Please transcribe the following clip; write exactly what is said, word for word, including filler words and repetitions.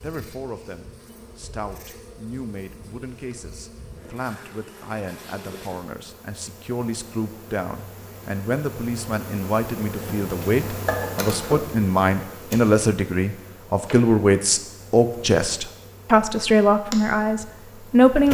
There were four of them, stout, new-made wooden cases, clamped with iron at the corners and securely screwed down. And when the policeman invited me to feel the weight, I was put in mind, in a lesser degree, of Gilverthwaite's oak chest. Tossed a stray lock from her eyes, and opening